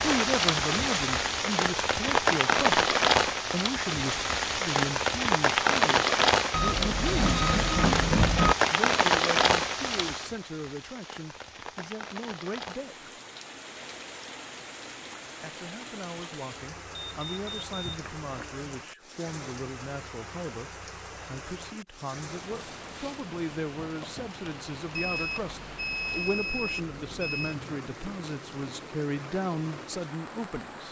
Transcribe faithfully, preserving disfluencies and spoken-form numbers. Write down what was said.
You would ever have imagined under this terrestrial crust an ocean with tiny and tiny stars. It was really fascinating. Therefore, like a curious center of attraction, is at no great depth. After half an hour's walking, on the other side of the promontory which formed the little natural harbor, I perceived Hans at work. Probably there were subsidences of the outer crust. When a portion of the sedimentary deposits was carried down, sudden openings